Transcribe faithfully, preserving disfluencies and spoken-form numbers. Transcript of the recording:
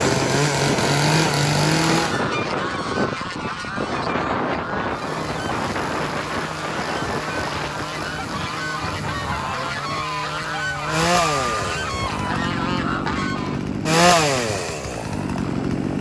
(no speech)